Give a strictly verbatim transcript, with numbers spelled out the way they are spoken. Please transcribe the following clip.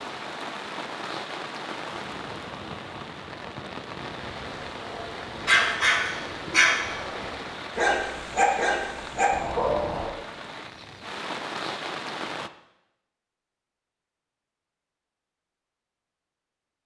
(no speech)